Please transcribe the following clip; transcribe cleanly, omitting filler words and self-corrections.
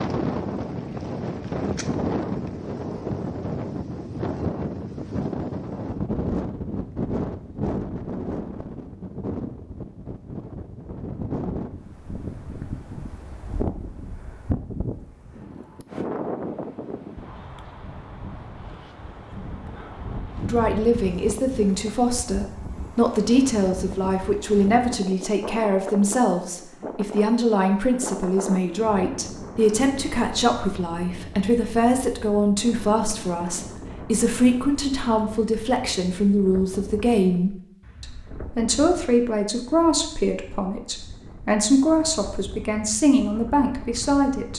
Right living is the thing to foster, not the details of life which will inevitably take care of themselves if the underlying principle is made right. The attempt to catch up with life and with affairs that go on too fast for us is a frequent and harmful deflection from the rules of the game. Then 2 or 3 blades of grass appeared upon it, and some grasshoppers began singing on the bank beside it.